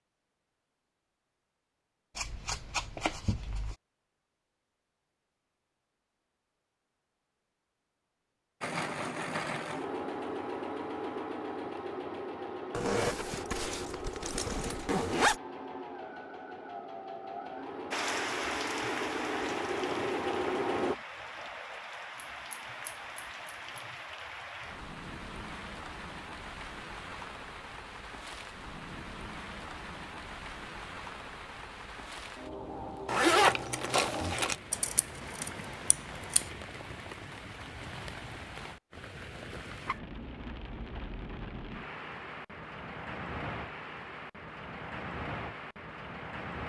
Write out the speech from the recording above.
(no speech)